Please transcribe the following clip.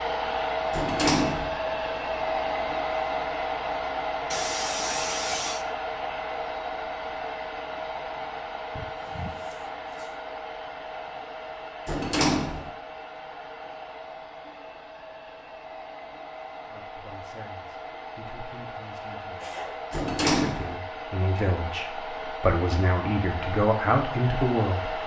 In a village, but was now eager to go out into the world.